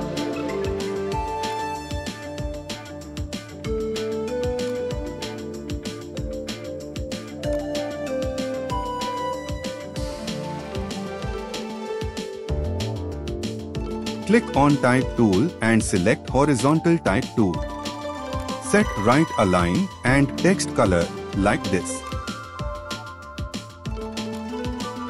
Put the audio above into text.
Click on Type tool and select Horizontal Type tool. Set Right Align and text color like this.